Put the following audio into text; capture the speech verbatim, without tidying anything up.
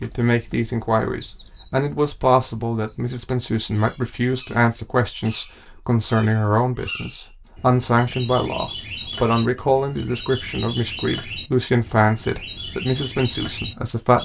to make these inquiries, and it was possible that Missus Bensusan might refuse to answer questions concerning her own business, unsanctioned by law. But on recalling the description of Miss Greeb, Lucien fancied that Missus Bensusan, as a fat